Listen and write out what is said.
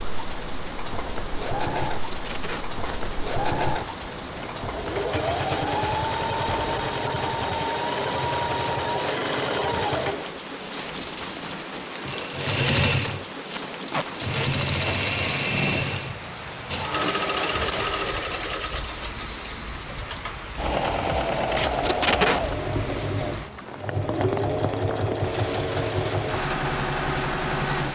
(no speech)